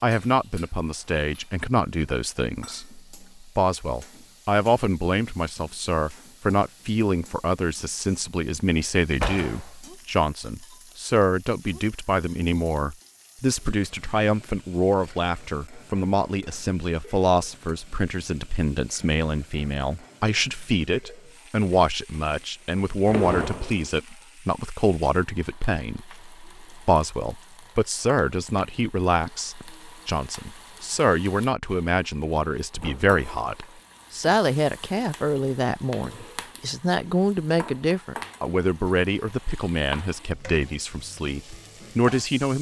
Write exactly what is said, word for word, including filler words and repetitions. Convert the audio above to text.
I have not been upon the stage and could not do those things. Boswell. I have often blamed myself, sir, for not feeling for others as sensibly as many say they do. Johnson. Sir, don't be duped by them any more. This produced a triumphant roar of laughter from the motley assembly of philosophers, printers, and dependents, male and female. I should feed it, and wash it much, and with warm water to please it, not with cold water to give it pain. Boswell. But, sir, does not heat relax? Johnson. Sir, you are not to imagine the water is to be very hot. Sally had a calf early that morning. It's not going to make a difference. Whether Baretti or the pickle man has kept Davies from sleep, nor does he know him